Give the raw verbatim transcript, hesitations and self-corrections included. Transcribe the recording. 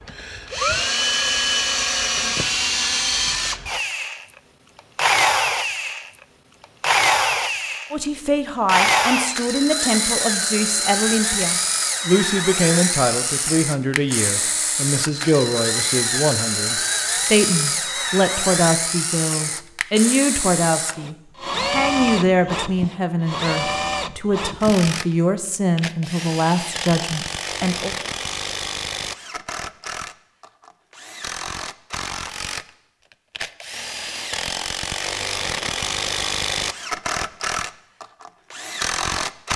forty feet high and stood in the temple of Zeus at Olympia. Lucy became entitled to three hundred a year, and Missus Gilroy received one hundred. Satan, let Twardowski go. And you, Twardowski, hang you there between heaven and earth to atone for your sin until the last judgment. And